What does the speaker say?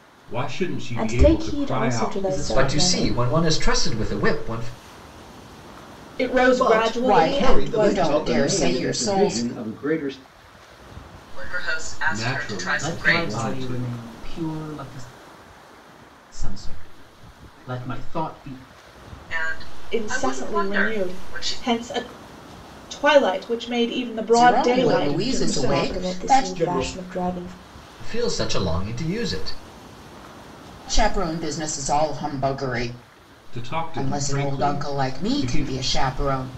Why shouldn't she be able to cry out? But you see, when one is trusted with a whip, one... It rose gradually. Why, Harry, you don't dare say your soul's... Worker hosts asked her to try some grapes. Let my body remain pure like the sunset. Let my thought be... And incessantly renewed. Hence a twilight which made even the broad daylight... Louise is awake. That's fashion of driving. I feel such a longing to use it. Chaperone business is all humbuggery. To talk to unless an old uncle like me can be a chaperone.